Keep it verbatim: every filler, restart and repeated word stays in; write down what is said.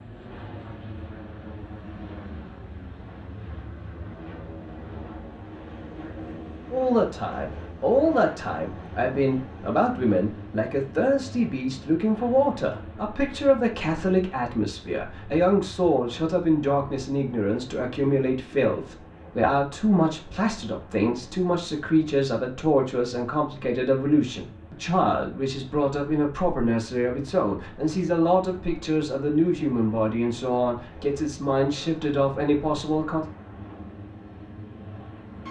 All the time, all that time, I've been about women like a thirsty beast looking for water. A picture of the Catholic atmosphere, a young soul shut up in darkness and ignorance to accumulate filth. There are too much plastered up things, too much the creatures of a tortuous and complicated evolution. A child which is brought up in a proper nursery of its own and sees a lot of pictures of the new human body and so on, gets its mind shifted off any possible con-